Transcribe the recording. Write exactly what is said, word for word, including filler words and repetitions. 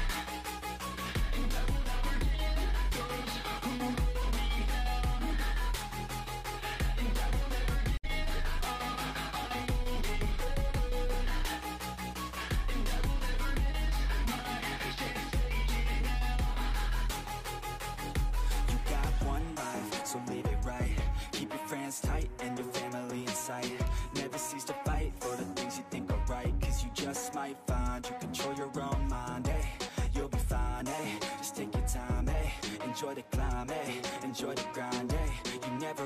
So live it right, keep your friends tight and your family in sight. Never cease to fight for the things you think are right, cause you just might find you control your own mind, eh? You'll be fine, eh? Just take your time, eh? Enjoy the climb, eh? Enjoy the grind, eh? You never